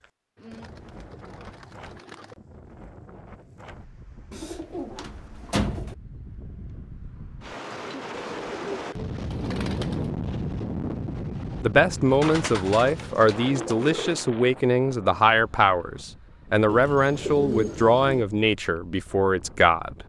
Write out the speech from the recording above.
The best moments of life are these delicious awakenings of the higher powers and the reverential withdrawing of nature before its God.